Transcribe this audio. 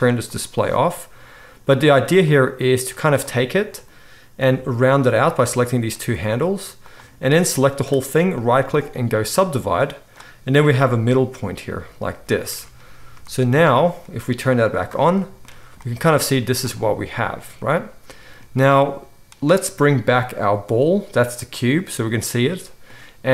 turn this display off. But the idea here is to kind of take it and round it out by selecting these two handles, and then select the whole thing, right click and go subdivide. And then we have a middle point here like this. So now if we turn that back on, we can kind of see this is what we have, right? Now let's bring back our ball. That's the cube, so we can see it.